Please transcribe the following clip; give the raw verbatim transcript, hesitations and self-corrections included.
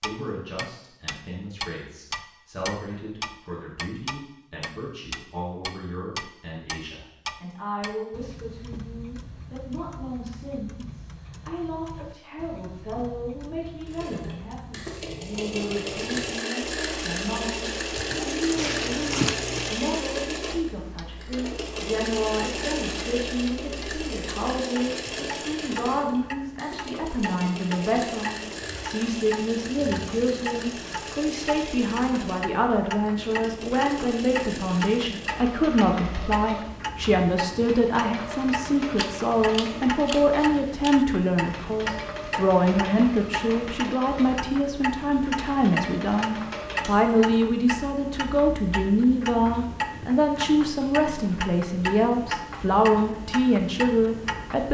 Hoover Just and famous race, celebrated for their beauty and virtue all over Europe and Asia. And I will whisper to you that not long since I lost a terrible fellow who made me very unhappy. General experimentation with extended holidays, green gardens, and the Apennines in the background. Seasickness nearly killed him, so he stayed behind while the other adventurers went and laid the foundation. I could not reply. She understood that I had some secret sorrow and forbore any attempt to learn the cause. Drawing her handkerchief, she dried my tears from time to time as we dined. Finally, we decided to go to Geneva and then choose some resting place in the Alps, flour, tea and sugar, at